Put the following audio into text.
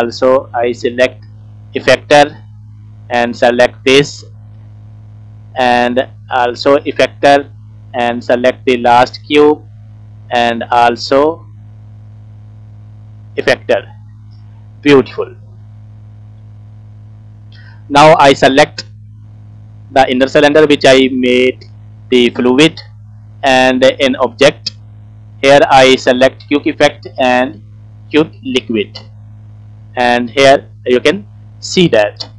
Also I select effector and select this, and also effector and select the last cube, and also effector. Beautiful. Now I select the inner cylinder which I made the fluid, and in object here I select quick effect and quick liquid, and here you can see that